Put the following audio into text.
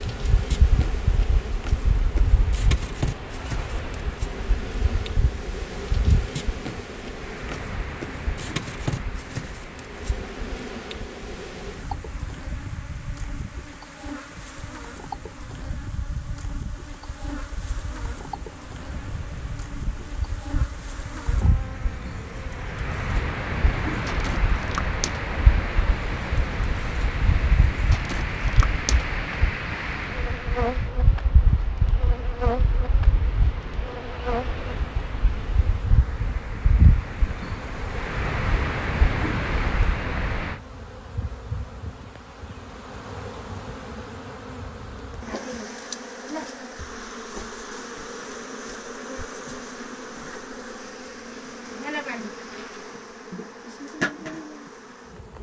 Mana pan?